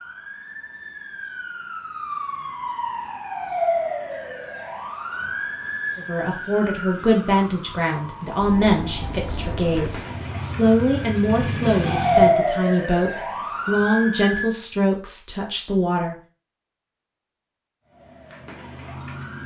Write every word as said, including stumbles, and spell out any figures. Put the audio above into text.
afforded her good vantage ground, and on them she fixed her gaze. Slowly and more slowly sped the tiny boat. Long, gentle strokes touched the water.